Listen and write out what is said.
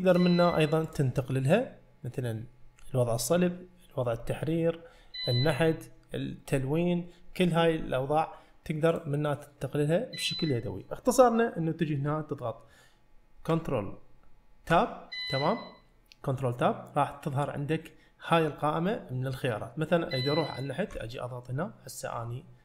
نقدر منه أيضا تنتقل لها مثلا الوضع الصلب، الوضع التحرير، النحت، التلوين، كل هاي الأوضاع تقدر منها تنتقلها بشكل يدوي. اختصارنا انه تجي هنا تضغط كنترول تاب، تمام، كنترول تاب راح تظهر عندك هاي القائمة من الخيارات. مثلا اذا اروح على النحت اجي اضغط هنا، هسه اني